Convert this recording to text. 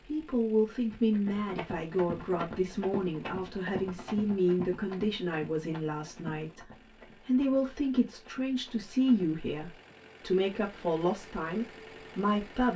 People will think me mad if I go abroad this morning after having seen me in the condition I was in last night, and they will think it strange to see you here. To make up for lost time, my pub.